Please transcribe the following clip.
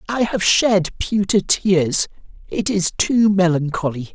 I have shed pewter tears. It is too melancholy.